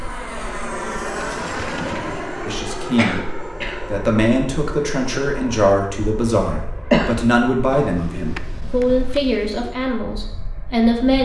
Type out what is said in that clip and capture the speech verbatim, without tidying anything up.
It's just came that the man took the trencher and jar to the bazaar, but none would buy them of him. Golden figures of animals and of men